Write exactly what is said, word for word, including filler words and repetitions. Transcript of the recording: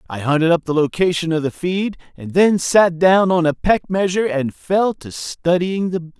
I hunted up the location of the feed and then sat down on a peck measure and fell to studying the